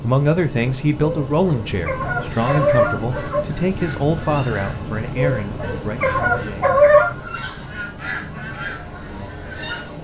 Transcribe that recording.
Among other things, he built a rolling chair, strong and comfortable, to take his old father out for an airing on a bright summer day.